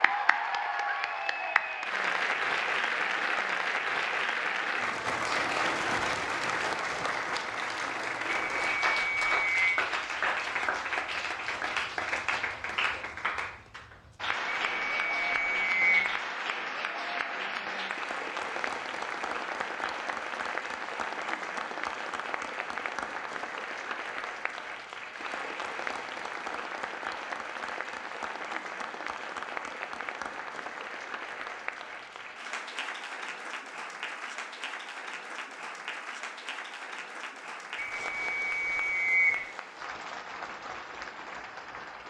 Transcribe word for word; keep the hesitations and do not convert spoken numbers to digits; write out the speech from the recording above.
(no speech)